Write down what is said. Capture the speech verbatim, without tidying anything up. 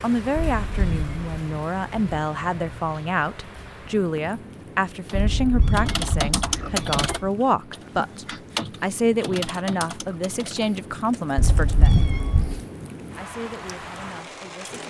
On the very afternoon when Nora and Belle had their falling out, Julia, after finishing her practicing, had gone for a walk. But I say that we have had enough of this exchange of compliments for today. I say that we have had enough of this exchange